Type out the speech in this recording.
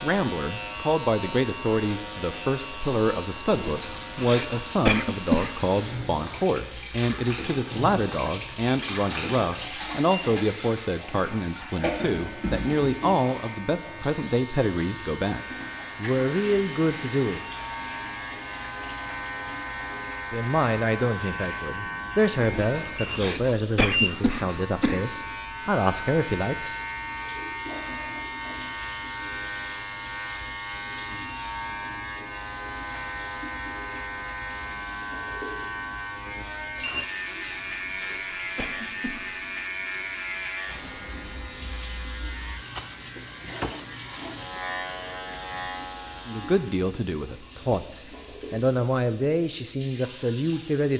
Rambler, called by the great authorities the first pillar of the stud book, was a son of a dog called Bon Accord, and it is to this latter dog, and Roger Ruff, and also the aforesaid Tartan and Splinter 2, that nearly all of the best present-day pedigrees go back. We're real good to do it. In mine, I don't think I could. There's her bell, said Clover as the little Kinky sounded upstairs. I'll ask her if you like. A good deal to do with it. Hot. And on a mild day, she seemed absolutely ready